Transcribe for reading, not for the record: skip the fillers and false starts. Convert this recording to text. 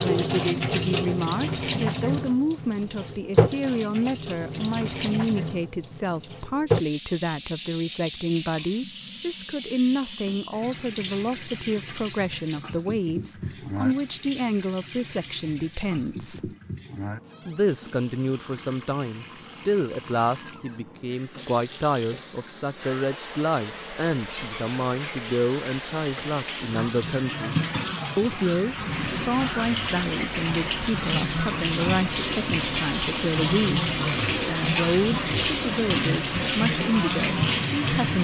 Prejudice remarked that though the movement of the ethereal matter might communicate itself partly to that of the reflecting body, this could in nothing alter the velocity of progression of the waves, on which the angle of reflection depends. This continued for some time, till at last he became quite tired of such a wretched life, and determined to go and try his luck in another country. Both years, broad rice valleys in which people are cropping the rice a second time to kill the weeds, bad roads, pretty villages, much indigo, few passengers